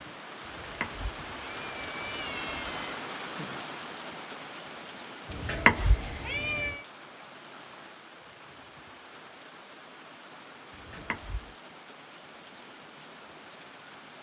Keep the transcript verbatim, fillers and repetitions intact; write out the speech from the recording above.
(no speech)